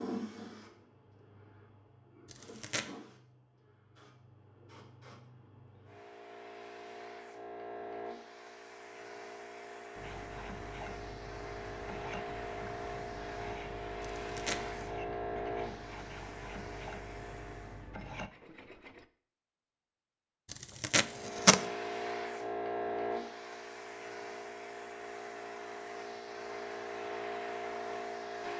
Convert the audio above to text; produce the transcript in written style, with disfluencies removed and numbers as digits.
(no speech)